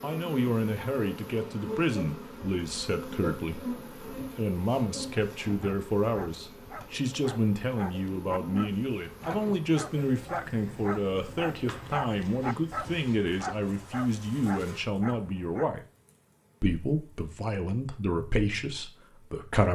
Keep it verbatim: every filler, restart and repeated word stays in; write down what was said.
I know you're in a hurry to get to the prison, Liz said curtly. And Mama's kept you there for hours. She's just been telling you about me and Yulia. I've only just been reflecting for the thirtieth time what a good thing it is I refused you and shall not be your wife. People, the violent, the rapacious, the